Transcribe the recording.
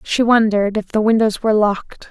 She wondered if the windows were locked.